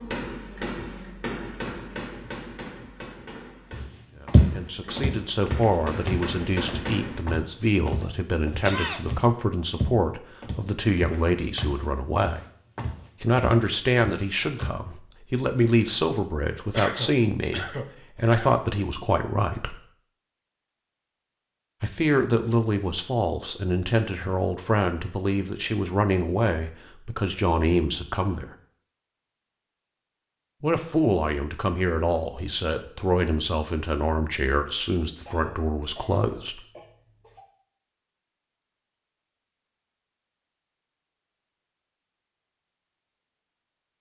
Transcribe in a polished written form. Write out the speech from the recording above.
and succeeded so far that he was induced to eat the mince veal that had been intended for the comfort and support of the 2 young ladies who had run away. I cannot understand that he should come. He let me leave Silverbridge without seeing me, and I thought that he was quite right. I fear that Lily was false and intended her old friend to believe that she was running away because John Eames had come there. "What a fool I am to come here at all," he said, throwing himself into an armchair as soon as the front door was closed.